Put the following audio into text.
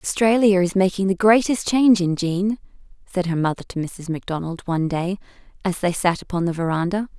"Australia is making the greatest change in Jean," said her mother to Mrs. MacDonald one day, as they sat upon the veranda.